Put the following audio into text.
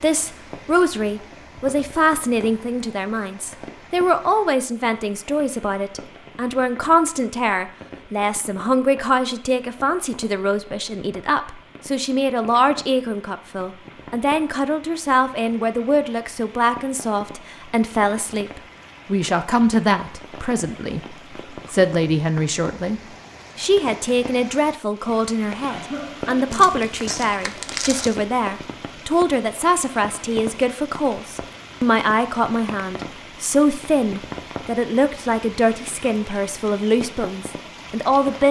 This rosary was a fascinating thing to their minds. They were always inventing stories about it and were in constant terror lest some hungry cow should take a fancy to the rosebush and eat it up. So she made a large acorn cup full and then cuddled herself in where the wood looked so black and soft and fell asleep. "We shall come to that presently," said Lady Henry shortly. She had taken a dreadful cold in her head, and the poplar tree fairy, just over there, told her that sassafras tea is good for colds. My eye caught my hand, so thin that it looked like a dirty skin purse full of loose bones, and all the